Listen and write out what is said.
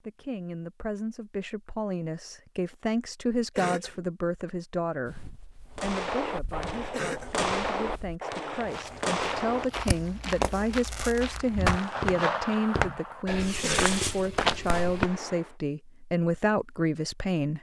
The king, in the presence of Bishop Paulinus, gave thanks to his gods for the birth of his daughter. And the bishop on his part began to give thanks to Christ, and to tell the king that by his prayers to him he had obtained that the queen should bring forth the child in safety, and without grievous pain.